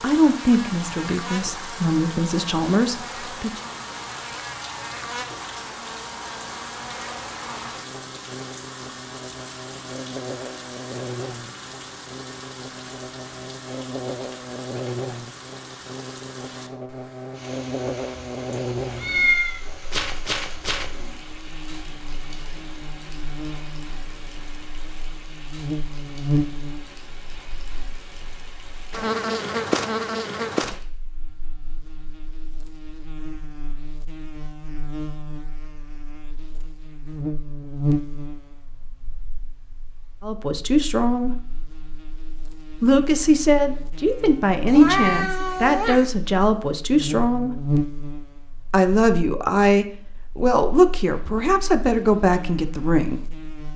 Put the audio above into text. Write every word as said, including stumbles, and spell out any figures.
I don't think, Mister Beekers, murmured Missus Chalmers, that help was too strong. Lucas, he said, do you think by any chance that dose of jalap was too strong? I love you. I... Well, look here. Perhaps I'd better go back and get the ring.